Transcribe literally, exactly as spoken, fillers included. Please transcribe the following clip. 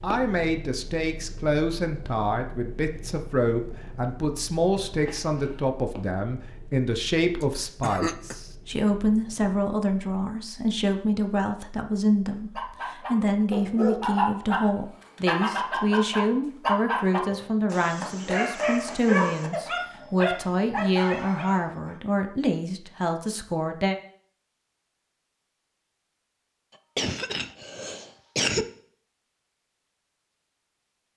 I made the stakes close and tight with bits of rope and put small sticks on the top of them in the shape of spikes. She opened several other drawers and showed me the wealth that was in them, and then gave me the key of the hall. These, we assume, are recruited from the ranks of those Princetonians who have taught Yale or Harvard, or at least held the score there.